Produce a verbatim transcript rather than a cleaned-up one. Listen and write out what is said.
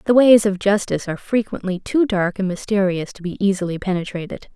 The ways of justice are frequently too dark and mysterious to be easily penetrated.